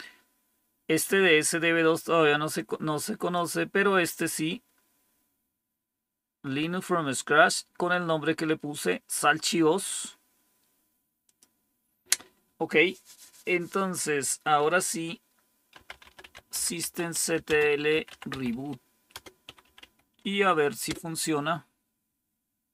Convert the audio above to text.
Este DSDB2 todavía no se conoce, pero este sí. Linux from Scratch con el nombre que le puse, Salchi2. Ok, entonces ahora sí, systemctl reboot y a ver si funciona.